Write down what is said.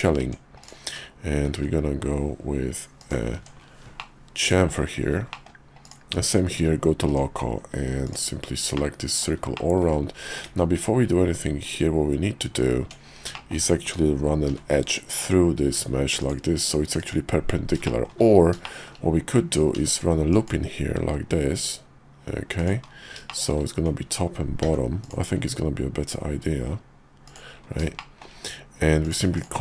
shelling. And we're gonna go with a chamfer here. The same here, go to local and simply select this circle all around. Now before we do anything here, what we need to do is actually run an edge through this mesh like this, so it's actually perpendicular. Or what we could do is run a loop in here like this. Okay, so it's gonna be top and bottom. I think it's gonna be a better idea, right? And we simply